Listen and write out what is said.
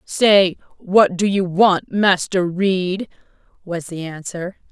"Say, what do you want, Master Reed?" was the answer.